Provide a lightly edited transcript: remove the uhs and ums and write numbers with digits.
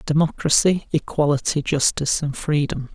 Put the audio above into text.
democracy, equality, justice and freedom.